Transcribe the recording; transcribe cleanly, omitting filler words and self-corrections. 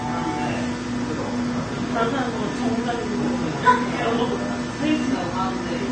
(no speech)